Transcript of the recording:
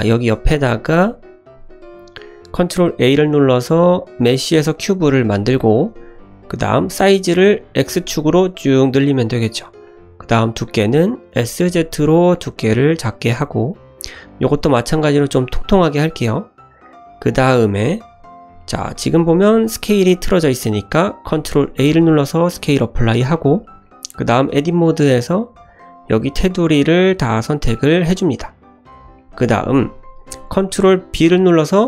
여기 옆에다가 Ctrl A를 눌러서 메쉬에서 큐브를 만들고 그 다음 사이즈를 X축으로 쭉 늘리면 되겠죠. 그 다음 두께는 SZ로 두께를 작게 하고 요것도 마찬가지로 좀 통통하게 할게요. 그 다음에 자, 지금 보면 스케일이 틀어져 있으니까 Ctrl A를 눌러서 스케일 어플라이 하고 그 다음 에딧 모드에서 여기 테두리를 다 선택을 해줍니다. 그 다음 Ctrl B를 눌러서